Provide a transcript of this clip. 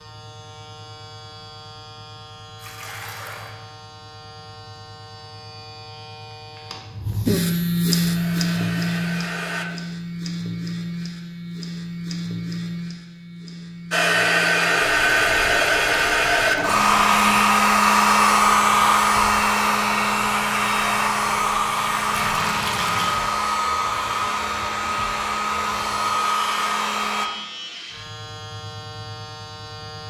(no speech)